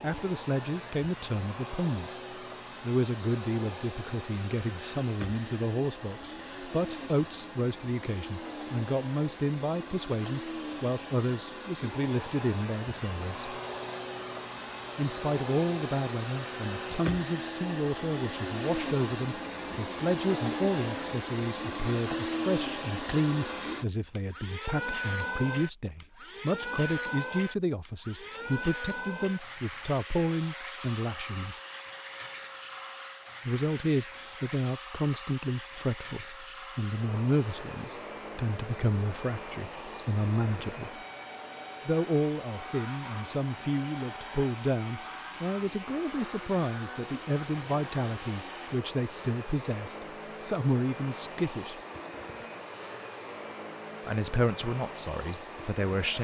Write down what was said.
After the sledges came the turn of the ponies. There was a good deal of difficulty in getting some of them into the horse box, but Oates rose to the occasion and got most in by persuasion, whilst others were simply lifted in by the sailors. In spite of all the bad weather and the tons of seawater which had washed over them, the sledges and all the accessories appeared as fresh and clean as if they had been packed on the previous day. Much credit is due to the officers who protected them with tarpaulins and lashings. The result is that they are constantly fretful, and the more nervous ones tend to become refractory and unmanageable. Though all are thin and some few looked pulled down, I was agreeably surprised at the evident vitality which they still possessed. Some were even skittish. And his parents were not sorry, for they were ashamed